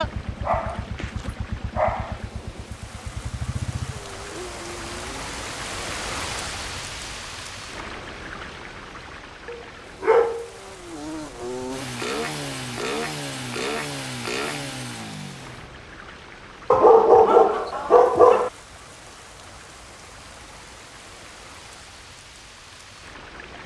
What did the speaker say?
(no speech)